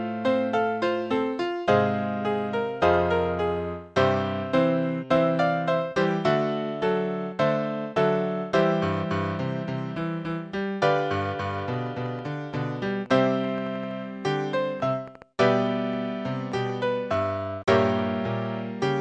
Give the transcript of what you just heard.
(no speech)